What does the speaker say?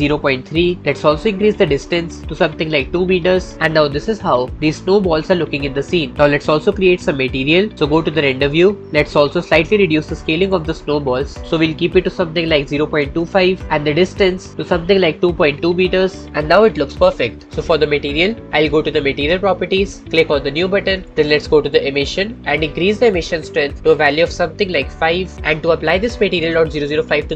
0.3. Let's also increase the distance to something like 2 meters. And now this is how these snowballs are looking in the scene. Now let's also create some material. So go to the render view. Let's also slightly reduce the scaling of the snowballs. So we'll keep it to something like 0.25 and the distance to something like 2.2 meters. And now it looks perfect. So for the material, I'll go to the material properties, click on the new button. Then let's go to the emission and increase the emission strength to a value of something like 5. And to apply this material.005 to